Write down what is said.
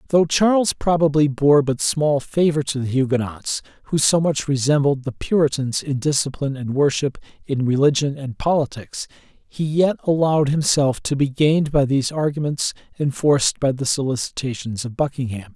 though Charles probably bore but small favor to the Huguenots, who so much resembled the Puritans in discipline and worship, in religion and politics, he yet allowed himself to be gained by these arguments enforced by the solicitations of Buckingham.